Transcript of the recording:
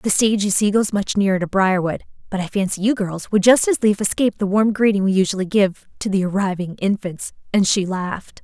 The stage you see goes much nearer to Briarwood, but I fancy you girls would just as lief escape the warm greeting we usually give to the arriving infants." And she laughed.